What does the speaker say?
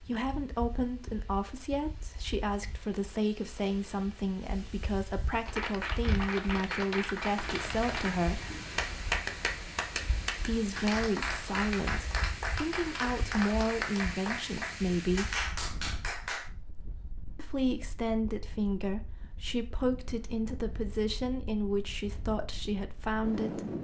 "You haven't opened an office yet?" she asked for the sake of saying something and because a practical thing would naturally suggest itself to her. He is very silent, thinking out more inventions, maybe. With a extended finger, she poked it into the position in which she thought she had found it.